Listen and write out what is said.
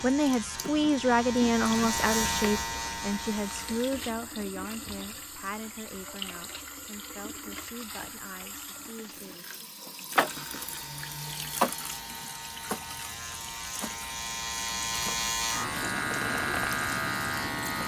When they had squeezed Raggedy Ann almost out of shape, and she had smoothed out her yarn hair, patted her apron out, and felt her shoe-button eyes to see if they were...